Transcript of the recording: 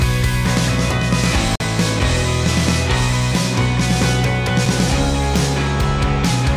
(no speech)